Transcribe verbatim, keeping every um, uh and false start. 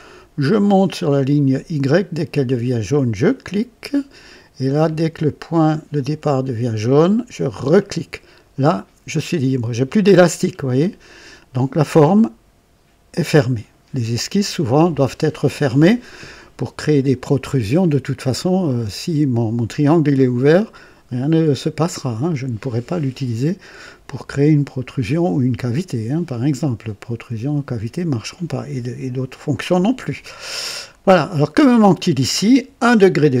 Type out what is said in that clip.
Je monte sur la ligne Y, dès qu'elle devient jaune, je clique. Et là, dès que le point de départ devient jaune, je reclique. Là, je suis libre. J'ai plus d'élastique, vous voyez. Donc la forme est fermée. Les esquisses, souvent, doivent être fermées pour créer des protrusions. De toute façon, euh, si mon, mon triangle il est ouvert, rien ne se passera. Hein. Je ne pourrai pas l'utiliser pour créer une protrusion ou une cavité. Hein. Par exemple, protrusion ou cavité ne marcheront pas. Et d'autres fonctions non plus. Voilà. Alors, que me manque-t-il ici? Un degré de